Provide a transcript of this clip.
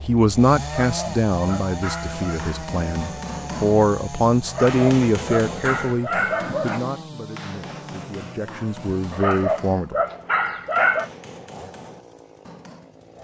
He was not cast down by this defeat of his plan, for, upon studying the affair carefully, he could not but admit that the objections were very formidable.